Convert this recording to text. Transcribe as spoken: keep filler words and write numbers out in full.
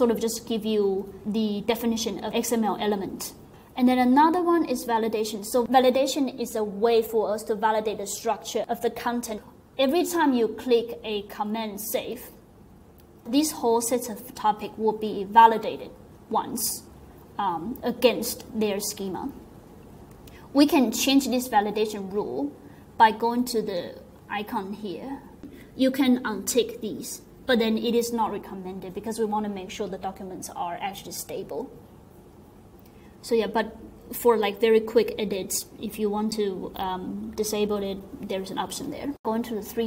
sort of just give you the definition of X M L element. And then another one is validation. So validation is a way for us to validate the structure of the content. Every time you click a command save, this whole set of topic will be validated once um, against their schema. We can change this validation rule by going to the icon here. You can untick these, but then it is not recommended because we want to make sure the documents are actually stable. So yeah, but for like very quick edits, if you want to um, disable it, there's an option there. Going to the three